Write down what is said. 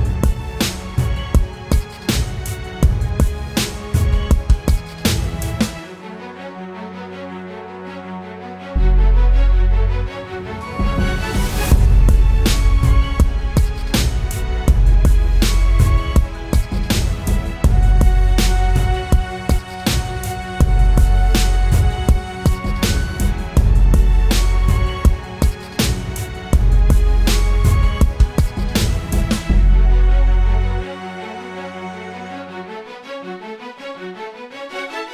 (no speech)